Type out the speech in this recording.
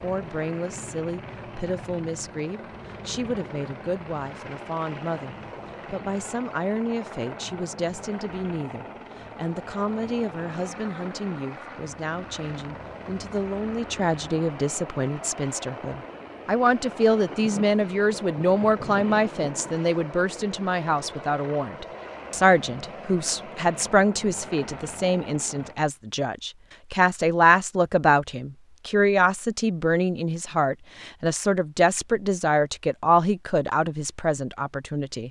Poor, brainless, silly, pitiful Miss Greeb. She would have made a good wife and a fond mother, but by some irony of fate she was destined to be neither, and the comedy of her husband-hunting youth was now changing into the lonely tragedy of disappointed spinsterhood. I want to feel that these men of yours would no more climb my fence than they would burst into my house without a warrant. Sergeant, who had sprung to his feet at the same instant as the judge, cast a last look about him, curiosity burning in his heart and a sort of desperate desire to get all he could out of his present opportunity.